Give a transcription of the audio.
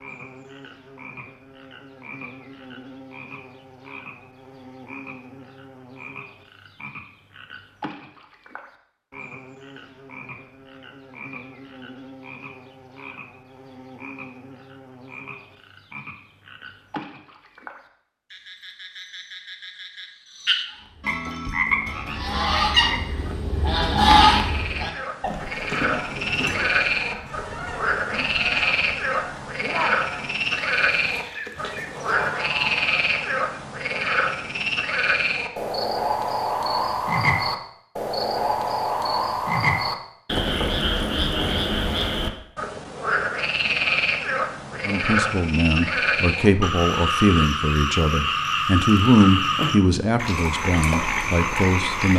Unprincipled men are capable of feeling for each other, and to whom he was afterwards bound by close